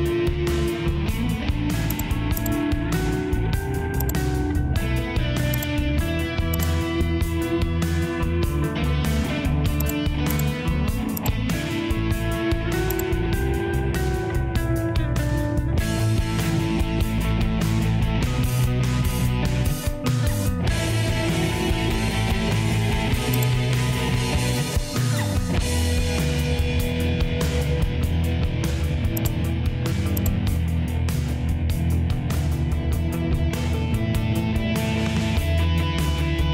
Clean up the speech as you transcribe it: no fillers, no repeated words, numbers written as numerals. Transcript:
(no speech)